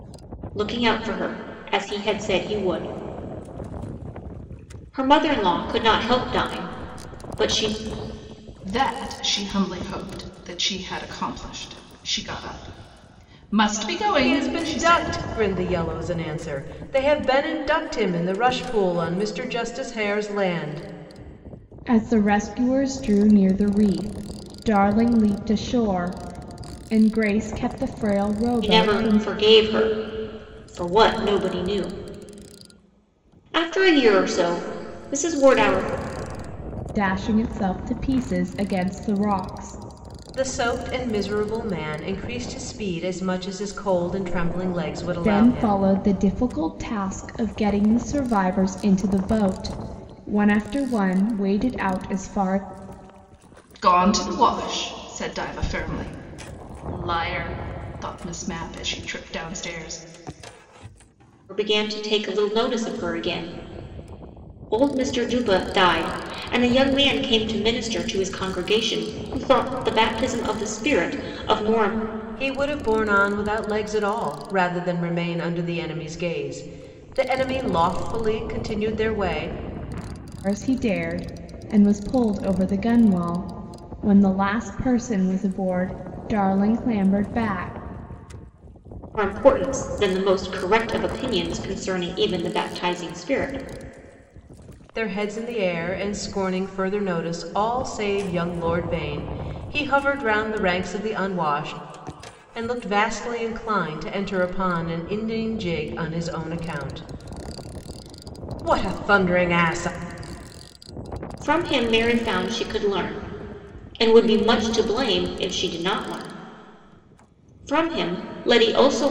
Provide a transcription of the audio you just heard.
looking out for her, as he had said he would. Her mother-in-law could not help dying, but she humbly hoped that she had accomplished. She got up. "Must be going," "He has been ducked," grinned the Yellows in answer. "They have been and ducked him in the rush pool on Mr. Justice Hare's land." As the rescuers drew near the reef, Darling leaped ashore, and Grace kept the frail rowboat. He never forgave her, for what nobody knew. After a year or so, Mrs. Wardour dashing itself to pieces against the rocks. The soaked and miserable man increased his speed as much as his cold and trembling legs would allow him. Then followed the difficult task of getting the survivors into the boat. One after one waded out as far. "Gone to the wash," said Diva firmly. "Liar," thought Miss Mapp as she tripped downstairs. Began to take a little notice of her again. Old Mr. Dupa died, and a young man came to minister to his congregation who thought the baptism of the spirit of Norm. He would have borne on without legs at all, rather than remain under the enemy's gaze. The enemy loftily continued their way, as he dared, and was pulled over the gunwale. When the last person was aboard, Darling clambered back. More important than the most correct of opinions concerning even the baptizing spirit. Their heads in the air, and scorning further notice, all save young Lord Vane, he hovered round the ranks of the unwashed, and looked vastly inclined to enter upon an Indian jig on his own account. "What a thundering ass!" From him Mary found she could learn, and would be much to blame if she did not learn. From him Letty also